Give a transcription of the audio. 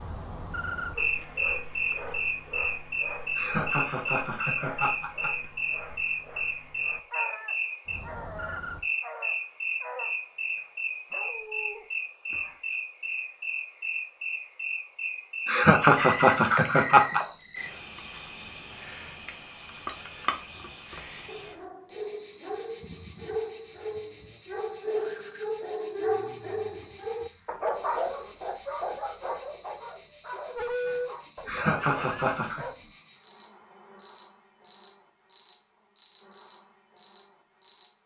(no speech)